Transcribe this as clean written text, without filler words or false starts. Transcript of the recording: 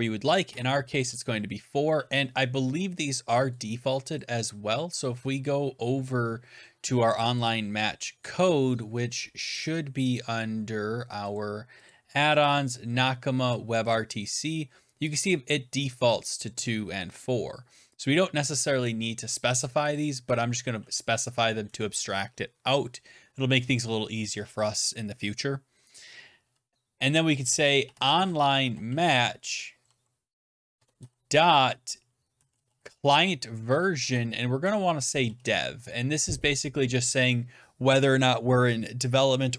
you would like. In our case, it's going to be 4, and I believe these are defaulted as well. So if we go over to our online match code, which should be under our add-ons, Nakama WebRTC, you can see it defaults to 2 and 4. So we don't necessarily need to specify these, but I'm just going to specify them to abstract it out. It'll make things a little easier for us in the future. And then we could say online match dot client version, and we're going to want to say dev. And this is basically just saying whether or not we're in development